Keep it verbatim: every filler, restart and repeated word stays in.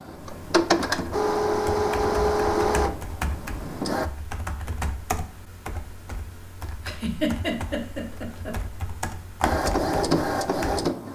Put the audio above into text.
(no speech)